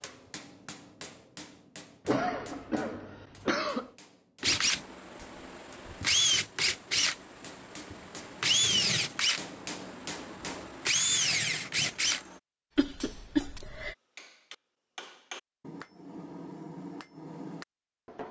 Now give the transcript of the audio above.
(no speech)